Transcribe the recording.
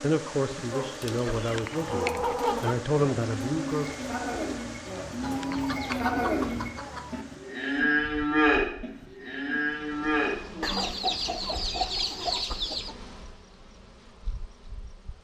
Then of course he wished to know what I was looking at, and I told him that a blue girl...